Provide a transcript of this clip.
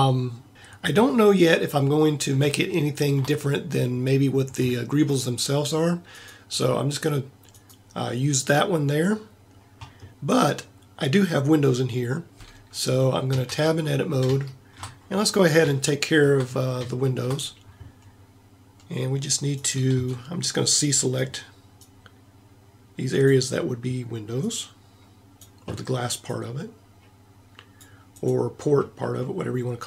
I don't know yet if I'm going to make it anything different than maybe what the greebles themselves are. So I'm just going to use that one there. But I do have windows in here. So I'm going to tab in edit mode. And let's go ahead and take care of the windows. And we just need to, I'm just going to select these areas that would be windows, or the glass part of it, or port part of it, whatever you want to